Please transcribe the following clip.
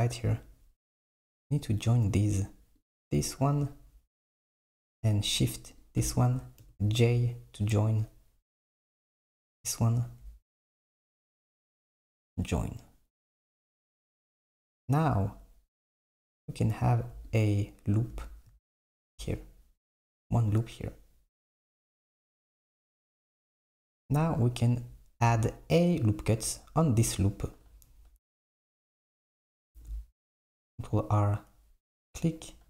right here. I need to join these. This one and shift this one, J to join this one, join. Now we can have a loop here, one loop here. Now we can add a loop cuts on this loop. Ctrl R, click,